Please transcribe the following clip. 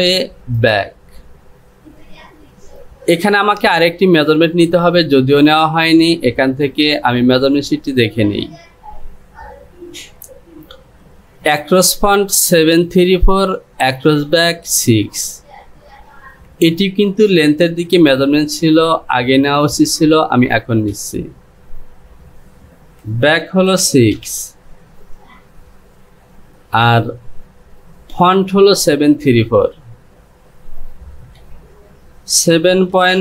Back. এখানে আমাকে আরেকটি মেজারমেন্ট নিতে হবে, যদিও নেওয়া হয়নি। এখান থেকে আমি মেজারমেন্ট শিটটি দেখে নিই। Across front 734, across back 6। এটি কিন্তু লেন্থের দিকে মেজারমেন্ট ছিল, আগে নেওয়া উচিত ছিল, আমি এখন নিচ্ছি। ব্যাক হলো 6 আর ফন্ট হলো 734, 7.5